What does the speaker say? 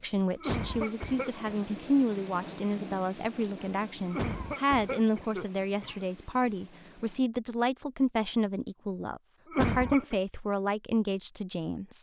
which she was accused of having continually watched in Isabella's every look and action, had, in the course of their yesterday's party, received the delightful confession of an equal love. Her heart and faith were alike engaged to James.